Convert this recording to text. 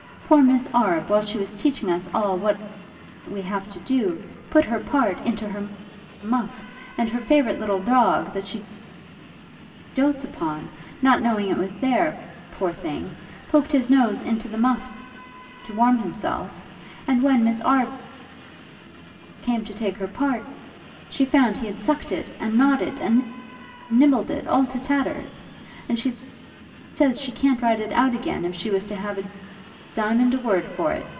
Poor Miss Arbe, while she was teaching us all what we have to do, put her part into her muff, and her favourite little dog, that she dotes upon, not knowing it was there, poor thing, poked his nose into the muff to warm himself, and when Miss Arbe came to take her part, she found he had sucked it, and gnawed it, and nibbled it all to tatters, and she says she can't write it out again if she was to have a diamond a word for it.